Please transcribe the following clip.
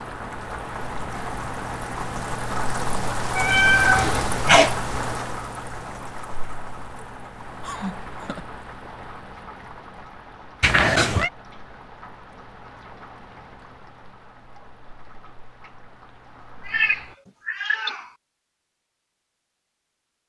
(no speech)